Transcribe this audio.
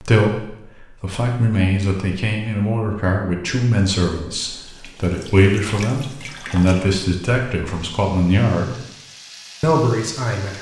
Still, the fact remains that they came in a motor car with 2 menservants, that it waited for them, and that this detective from Scotland Yard... Milbury's iMac.